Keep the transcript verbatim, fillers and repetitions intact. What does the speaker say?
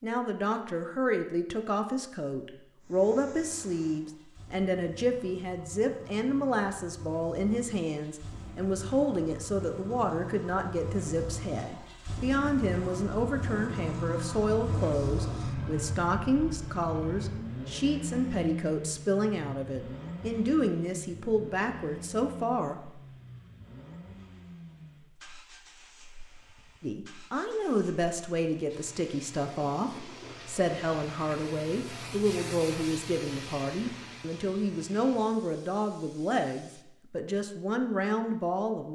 Now the doctor hurriedly took off his coat, rolled up his sleeves, and in a jiffy had Zip and the molasses ball in his hands and was holding it so that the water could not get to Zip's head. Beyond him was an overturned hamper of soiled clothes with stockings, collars, sheets, and petticoats spilling out of it. In doing this, he pulled backwards so far. "I know the best way to get the sticky stuff off," said Helen Hardaway, the little girl who was giving the party, until he was no longer a dog with legs, but just one round ball of